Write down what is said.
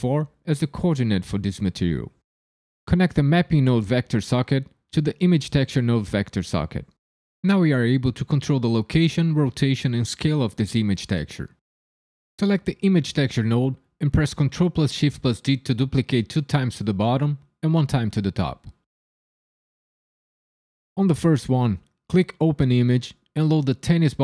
4 as the coordinate for this material. Connect the mapping node vector socket to the image texture node vector socket. Now we are able to control the location, rotation and scale of this image texture. Select the image texture node and press Ctrl+Shift+D to duplicate 2 times to the bottom and 1 time to the top. On the first one, click Open Image and load the tennis ball